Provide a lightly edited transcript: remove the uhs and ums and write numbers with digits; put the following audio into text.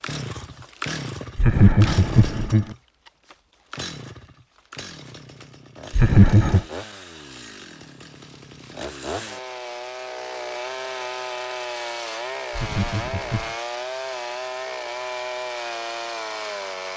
(no speech)